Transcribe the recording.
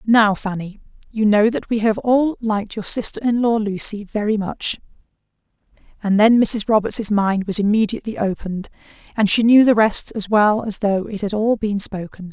Now, Fanny, you know that we have all liked your sister-in-law Lucy very much." And then Mrs. Roberts's mind was immediately opened, and she knew the rest as well as though it had all been spoken.